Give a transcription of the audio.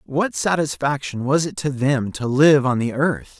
What satisfaction was it to them to live on the earth?